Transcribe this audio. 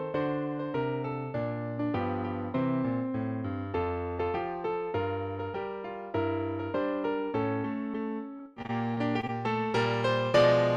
(no speech)